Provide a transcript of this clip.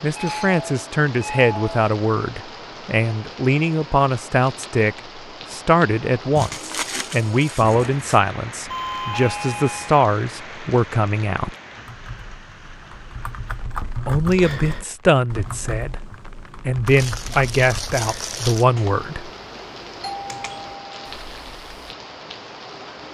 Mr. Francis turned his head without a word, and, leaning upon a stout stick, started at once, and we followed in silence, just as the stars were coming out. "Only a bit stunned," it said, and then I gasped out the one word.